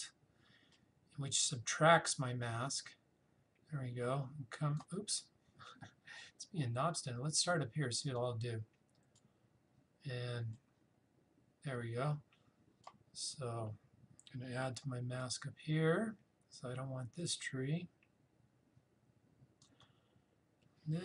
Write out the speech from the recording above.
which subtracts my mask. There we go. Come, oops. It's being knobsted. Let's start up here, see what I'll do. And there we go. So I'm going to add to my mask up here. So I don't want this tree.